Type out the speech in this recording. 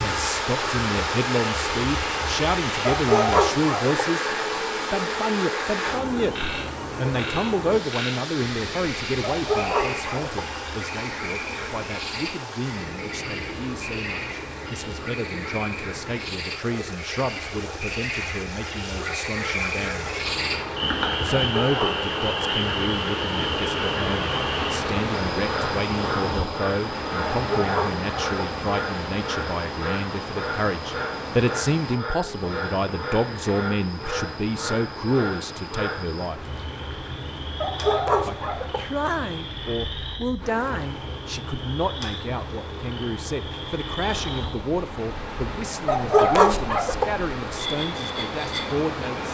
stopped in their headlong speed, shouting together in their shrill voices, "Bad Bunyip! Bad Bunyip!" and they tumbled over one another in their hurry to get away from the place haunted, as they thought, by that wicked demon which they fear so much. This was better than trying to escape where the trees and shrubs would have prevented her making those astonishing bounds. So noble did Dot's kangaroo look in that desperate moment, standing erect waiting for her foe and conquering her naturally frightened nature by a grand effort of courage, that it seemed impossible that either dogs or men should be so cruel as to take her life. "Try, or we'll die." She could not make out what the kangaroo said, for the crashing of the waterfall, the whistling of the wind, and the scattering of stones as they dashed forward made